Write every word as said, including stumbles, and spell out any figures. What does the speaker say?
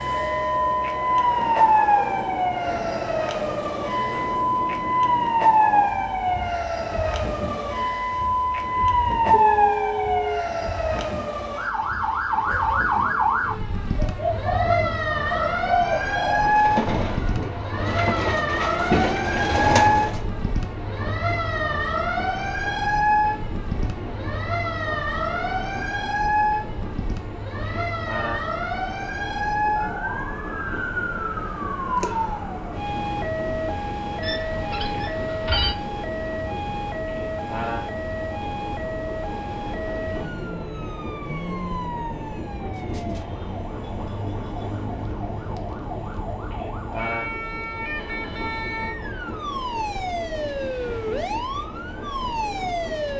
(no speech)